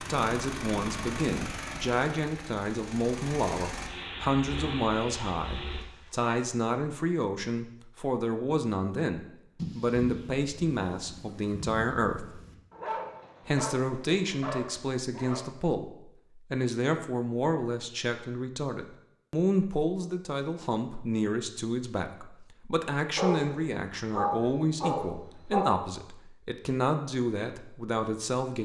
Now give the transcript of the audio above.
Tides at once begin. Gigantic tides of molten lava, hundreds of miles high. Tides not in free ocean, for there was none then, but in the pasty mass of the entire Earth. Hence the rotation takes place against the pole, and is therefore more or less checked and retarded. Moon pulls the tidal hump nearest to its back, but action and reaction are always equal and opposite. It cannot do that without itself getting